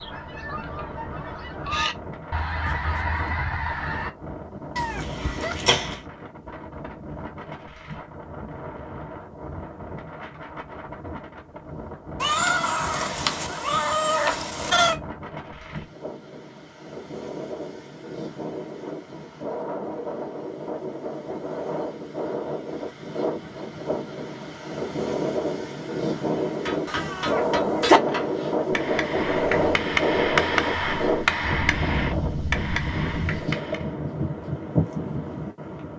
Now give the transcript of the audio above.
(no speech)